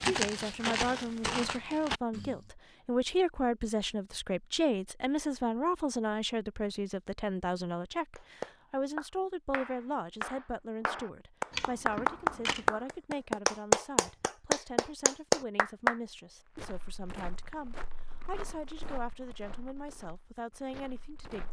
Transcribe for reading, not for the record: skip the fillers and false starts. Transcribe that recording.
2 days after my bargain with Mr. Harold von Gilt, in which he acquired possession of the scraped jades, and Mrs. Van Raffles and I shared the proceeds of the $10,000 check, I was installed at Boulevard Lodge as head butler and steward. My salary consisted of what I could make out of it on the side, plus 10% of the winnings of my mistress. So for some time to come, I decided to go after the gentleman myself without saying anything to Digby.